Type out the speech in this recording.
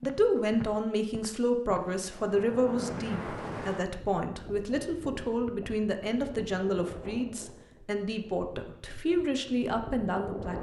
The two went on making slow progress, for the river was deep at that point, with little foothold between the end of the jungle of reeds and deep water, feverishly up and down the plateau.